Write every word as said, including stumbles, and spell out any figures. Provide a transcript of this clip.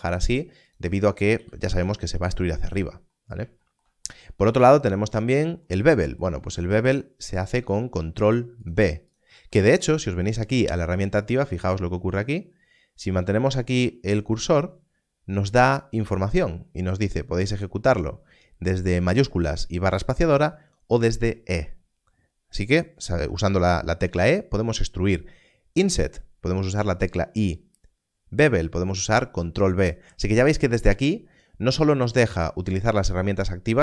bajar así, debido a que ya sabemos que se va a extruir hacia arriba, ¿vale? Por otro lado tenemos también el bevel. Bueno, pues el bevel se hace con control B, que de hecho, si os venís aquí a la herramienta activa, fijaos lo que ocurre aquí. Si mantenemos aquí el cursor, nos da información y nos dice, podéis ejecutarlo desde mayúsculas y barra espaciadora o desde E. Así que, usando la, la tecla E, podemos extruir. Inset, podemos usar la tecla I. Bevel, podemos usar control B. Así que ya veis que desde aquí no solo nos deja utilizar las herramientas activas,